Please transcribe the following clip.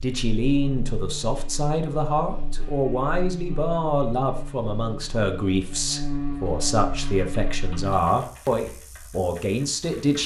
Did she lean to the soft side of the heart, or wisely bar love from amongst her griefs, for such the affections are, or 'gainst it did